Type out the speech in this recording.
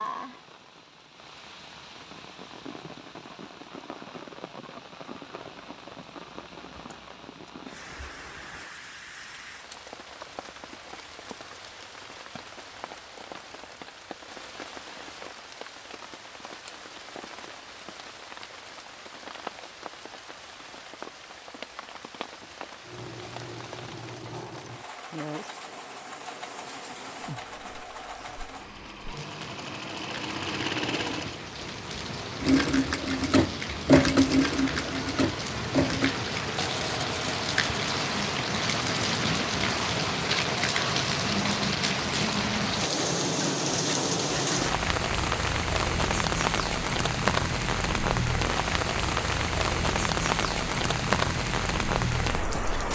Nice.